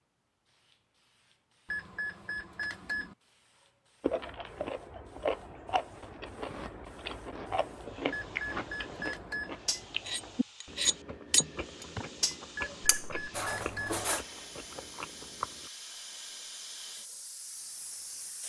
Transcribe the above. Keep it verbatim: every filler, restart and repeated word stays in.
(no speech)